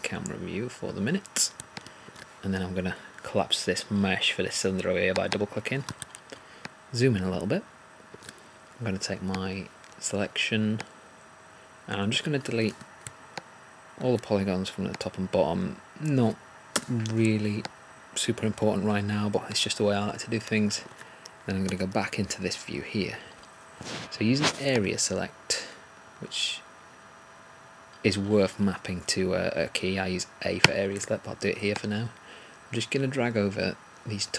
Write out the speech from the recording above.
camera view for the minute, and then I'm going to collapse this mesh for this cylinder over here by double clicking, zoom in a little bit. I'm going to take my selection and I'm just going to delete all the polygons from the top and bottom. Not really super important right now, but it's just the way I like to do things. Then I'm going to go back into this view here. So using area select, which is worth mapping to a key. I use A for area select, but I'll do it here for now. I'm just going to drag over these